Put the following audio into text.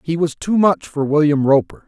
He was too much for William Roper.